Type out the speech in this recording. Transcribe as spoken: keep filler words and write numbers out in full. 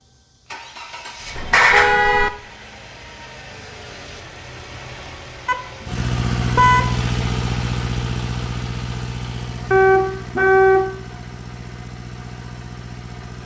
(no speech)